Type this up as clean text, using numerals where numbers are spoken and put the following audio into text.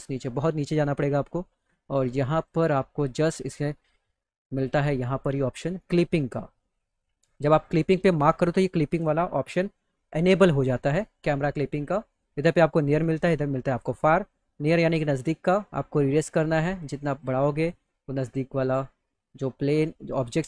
नीचे, बहुत नीचे जाना पड़ेगा आपको। और यहाँ पर आपको जस्ट इसे मिलता है यहाँ पर ये ऑप्शन क्लिपिंग का। जब आप क्लिपिंग पे मार्क करो तो ये क्लिपिंग वाला ऑप्शन एनेबल हो जाता है कैमरा क्लिपिंग का। इधर पे आपको नियर मिलता है, इधर मिलता है आपको फार। नियर यानी कि नज़दीक का आपको इरेज करना है, जितना बढ़ाओगे वो नज़दीक वाला जो प्लेन ऑब्जेक्ट